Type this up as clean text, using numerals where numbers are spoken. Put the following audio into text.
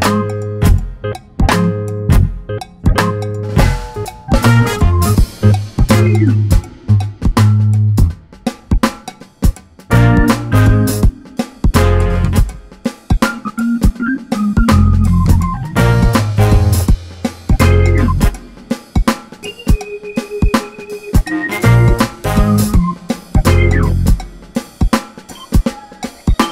(no speech)